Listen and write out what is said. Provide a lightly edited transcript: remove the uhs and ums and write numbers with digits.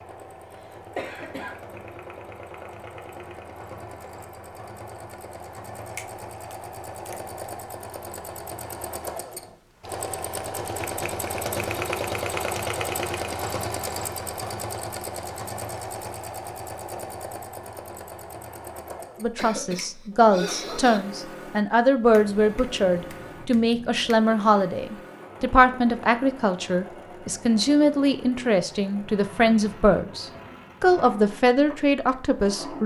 Albatrosses, gulls, terns, and other birds were butchered to make a Schlemmer holiday. Department of Agriculture is consummately interesting to the friends of birds. The skull of the feather-trade octopus